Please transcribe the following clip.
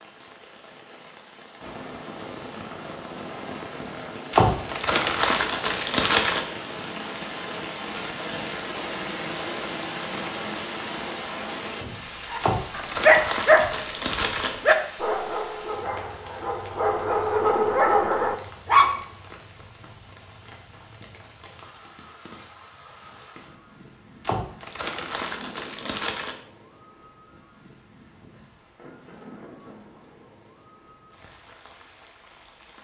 (no speech)